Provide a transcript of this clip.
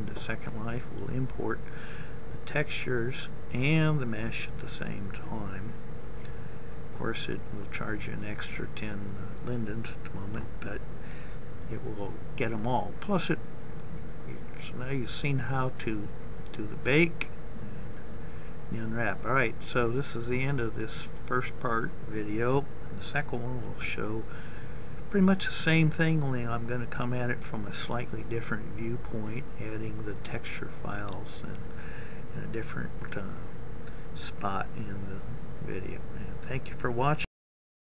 to Second Life, we'll import the textures and the mesh at the same time. Of course, it will charge you an extra 10 lindens at the moment, but it will get them all. Plus, so now you've seen how to do the bake and the unwrap. Alright, so this is the end of this first part video. The second one will show pretty much the same thing, only I'm going to come at it from a slightly different viewpoint, adding the texture files in a different spot in the video. And thank you for watching.